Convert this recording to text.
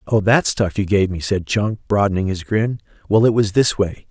"Oh, that stuff you gave me," said Chunk, broadening his grin. "Well, it was this way.